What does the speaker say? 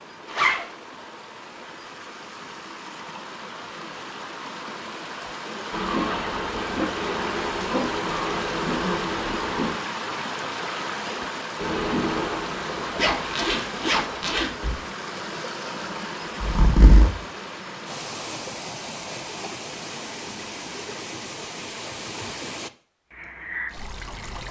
(no speech)